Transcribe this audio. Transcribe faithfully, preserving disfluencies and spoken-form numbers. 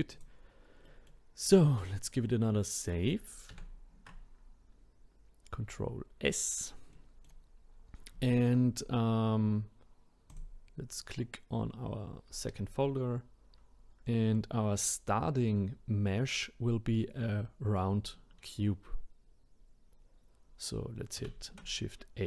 Good. So, let's give it another save. Control S. And um, let's click on our second folder. And our starting mesh will be a round cube. So let's hit Shift A.